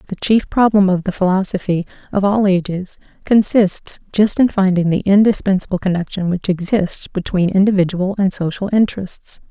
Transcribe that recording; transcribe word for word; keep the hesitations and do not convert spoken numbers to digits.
The chief problem of the philosophy of all ages consists just in finding the indispensable connection which exists between individual and social interests.